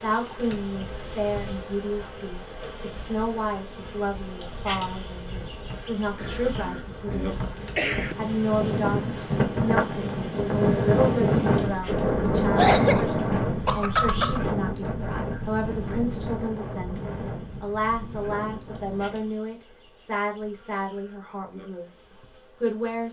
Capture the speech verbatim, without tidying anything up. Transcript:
Thou queen needst fair and beauteous be, With snow white, with lovelier far than thee. 'Tis not the true bride, said Gudulier. Have you no other daughters? No, said he, there is only little dirty Cinderella, the child of the first one. I am sure she cannot be the bride. However, the prince told him to send her. Alas, alas, if thy mother knew it, Sadly, sadly her heart would rue it. Good wares